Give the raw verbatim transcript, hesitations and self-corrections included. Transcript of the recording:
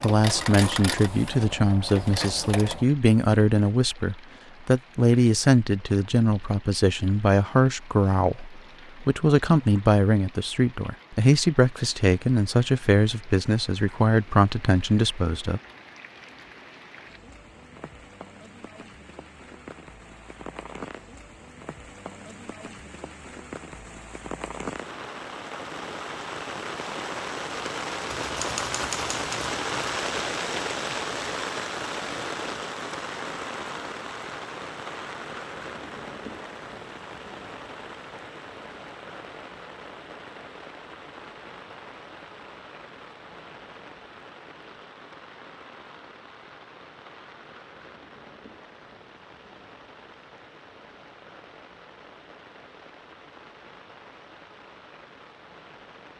The last mentioned tribute to the charms of Missus Sliverskew being uttered in a whisper, that lady assented to the general proposition by a harsh growl, which was accompanied by a ring at the street door. A hasty breakfast taken, and such affairs of business as required prompt attention disposed of.